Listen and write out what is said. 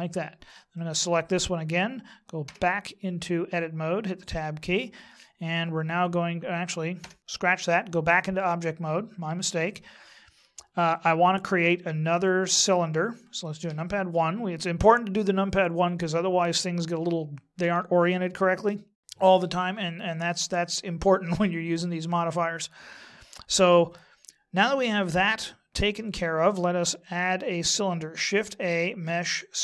like that. I'm going to select this one again, go back into edit mode, hit the tab key, and we're now going to actually scratch that, go back into object mode, my mistake. I want to create another cylinder, so let's do a numpad 1. It's important to do the numpad 1 because otherwise things get a little, they aren't oriented correctly all the time, and that's important when you're using these modifiers. So now that we have that taken care of, let us add a cylinder. Shift A, mesh